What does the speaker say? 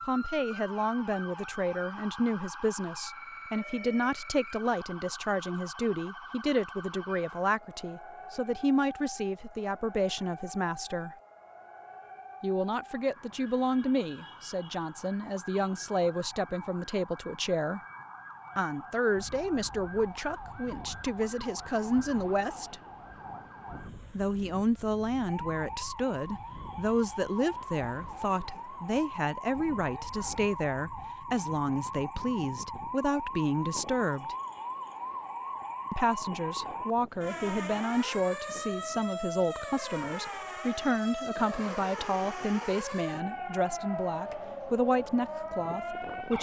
Pompey had long been with the trader and knew his business, and if he did not take delight in discharging his duty, he did it with a degree of alacrity, so that he might receive the approbation of his master. "You will not forget that you belong to me," said Johnson, as the young slave was stepping from the table to a chair. "On Thursday Mr. Woodchuck went to visit his cousins in the West." Though he owned the land where it stood, those that lived there thought they had every right to stay there as long as they pleased, without being disturbed. Passengers, Walker, who had been on shore to see some of his old customers, returned accompanied by a tall, thin-faced man, dressed in black, with a white neckcloth, which